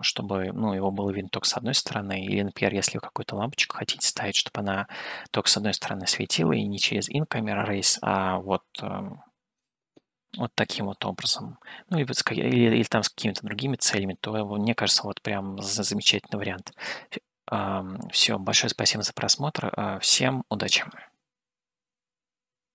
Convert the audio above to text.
чтобы его было видно только с одной стороны. Или, например, если вы какую-то лампочку хотите ставить, чтобы она только с одной стороны светила и не через in-camera rays, а вот таким вот образом. Или там с какими-то другими целями, то мне кажется, вот прям замечательный вариант. Все, большое спасибо за просмотр. Всем удачи!